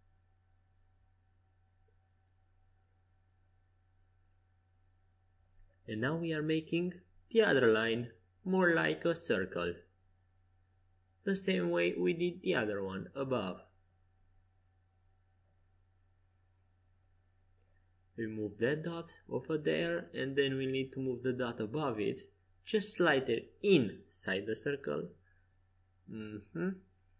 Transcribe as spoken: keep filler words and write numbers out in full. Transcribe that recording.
And now we are making the other line more like a circle, the same way we did the other one above. We move that dot over there, and then we need to move the dot above it just slightly inside the circle. Mm-hmm.